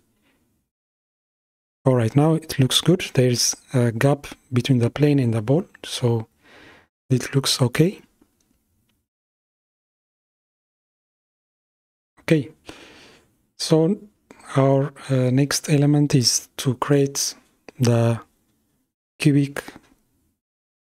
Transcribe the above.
All right, now it looks good. There's a gap between the plane and the ball, so it looks okay. Okay, so our next element is to create the cubic